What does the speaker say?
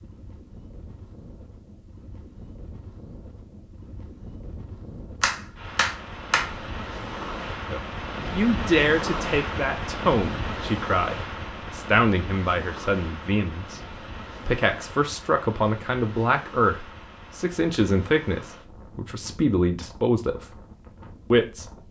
"You dare to take that tone!" she cried, astounding him by her sudden vehemence. The pickaxe first struck upon a kind of black earth, 6 inches in thickness, which was speedily disposed of. "Wits!"